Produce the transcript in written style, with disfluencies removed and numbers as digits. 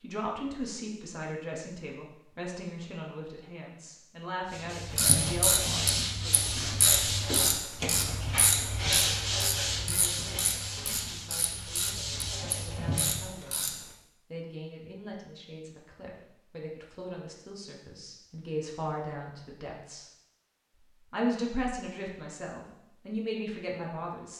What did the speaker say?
She dropped into a seat beside her dressing table, resting her chin on lifted hands, and laughing out at him and yelled at him. They had gained an inlet in the shades of a cliff, where they could float on the still surface and gaze far down to the depths. I was depressed and adrift myself, and you made me forget my bothers.